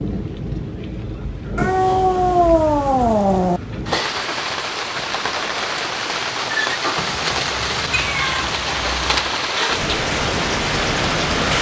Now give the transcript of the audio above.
(no speech)